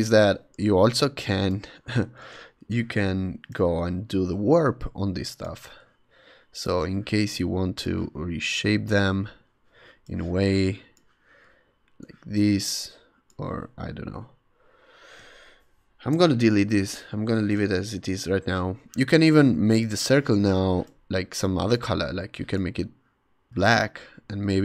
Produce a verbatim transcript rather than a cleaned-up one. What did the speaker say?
is that you also can you can go and do the warp on this stuff. So in case you want to reshape them in a way like this, or I don't know. I'm gonna delete this. I'm gonna leave it as it is right now. You can even make the circle now like some other color, like you can make it black and maybe